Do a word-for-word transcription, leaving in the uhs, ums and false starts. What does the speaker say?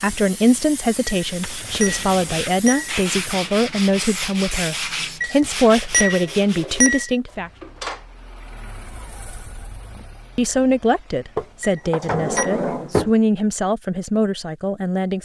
After an instant's hesitation, she was followed by Edna, Daisy Culver, and those who'd come with her. Henceforth, there would again be two distinct factions. "She's so neglected," said David Nesbitt, swinging himself from his motorcycle and landing